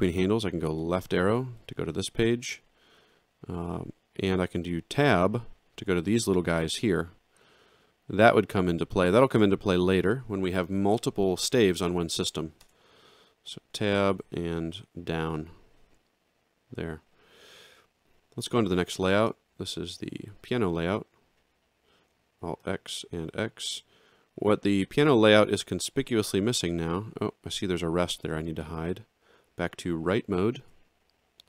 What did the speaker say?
between handles, I can go left arrow to go to this page, and I can do tab to go to these little guys here. That would come into play. That'll come into play later when we have multiple staves on one system. So tab and down there. Let's go into the next layout. This is the piano layout. Alt X and X. What the piano layout is conspicuously missing now, oh, I see there's a rest there I need to hide. Back to write mode.